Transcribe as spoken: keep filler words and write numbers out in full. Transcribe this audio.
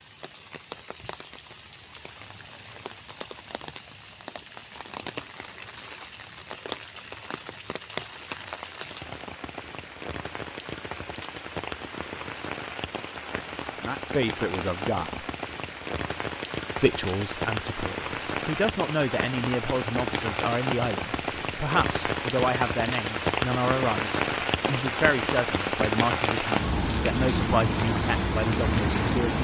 That favorite was of God, victuals and support. He does not know that any Neapolitan officers are in the island. Perhaps, although I have their names, none are arrived, and it is very certain, by the Marquis's account, that no supplies have been sent by the Dominoes of Sorby.